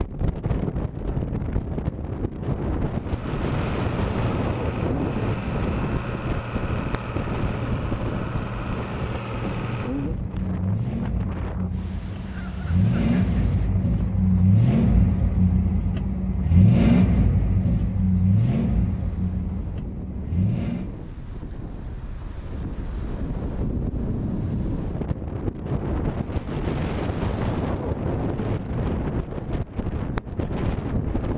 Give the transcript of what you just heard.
(no speech)